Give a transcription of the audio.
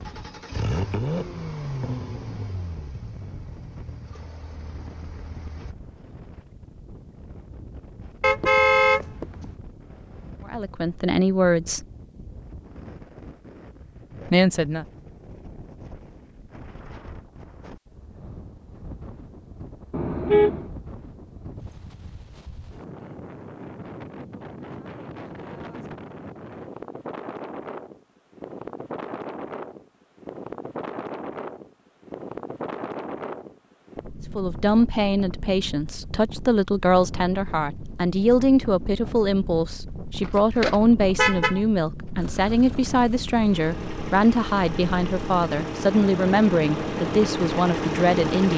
More eloquent than any words. Man said nothing. Full of dumb pain and patience, touched the little girl's tender heart, and yielding to a pitiful impulse, she brought her own basin of new milk, and setting it beside the stranger, ran to hide behind her father, suddenly remembering that this was one of the dreaded Indians.